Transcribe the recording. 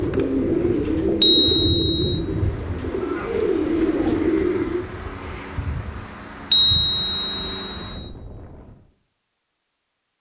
(no speech)